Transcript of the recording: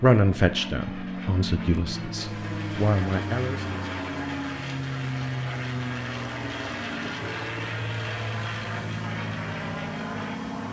"Run and fetch them," answered Ulysses, "while my arrows..."